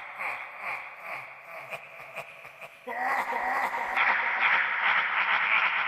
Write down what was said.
(no speech)